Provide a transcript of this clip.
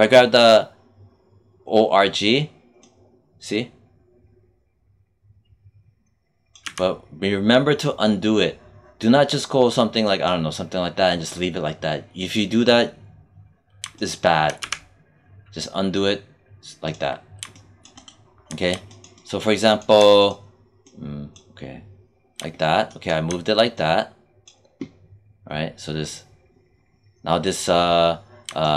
I grab the ORG. See? But remember to undo it. Do not just go something like, I don't know, something like that and just leave it like that. If you do that, it's bad. Just undo it like that. Okay? So for example, okay, like that. Okay, I moved it like that. Alright, so this, now this